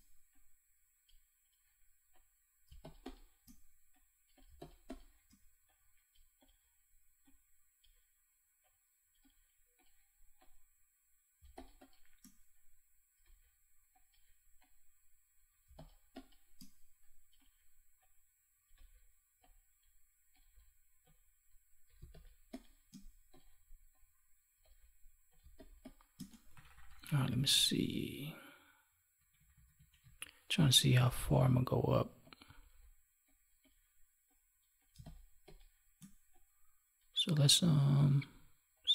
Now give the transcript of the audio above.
Let me see. Trying to see how far I'm gonna go up. So let's